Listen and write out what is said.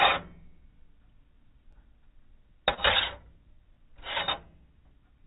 (no speech)